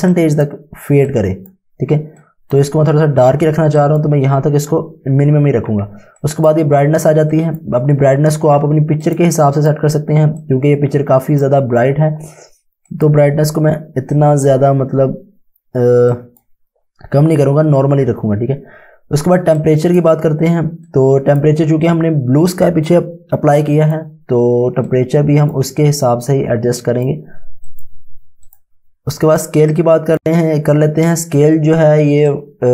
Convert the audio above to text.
Percentage तक fade करे, ठीक है। तो इसको मैं थोड़ा सा डार्क ही रखना चाह रहा हूँ, तो मैं यहाँ तक इसको मिनिमम ही रखूँगा। उसके बाद ये ब्राइटनेस आ जाती है। अपनी ब्राइटनेस को आप अपनी पिक्चर के हिसाब से सेट कर सकते हैं, क्योंकि ये पिक्चर काफ़ी ज़्यादा ब्राइट है। तो ब्राइटनेस को मैं इतना ज़्यादा मतलब कम नहीं करूँगा, नॉर्मली रखूँगा, ठीक है। उसके बाद टेम्परेचर की बात करते हैं। तो टेम्परेचर चूँकि हमने ब्लू स्काई पीछे अप्लाई किया है, तो टेम्परेचर भी हम उसके हिसाब से ही एडजस्ट करेंगे। उसके बाद स्केल की बात कर लेते हैं। स्केल जो है ये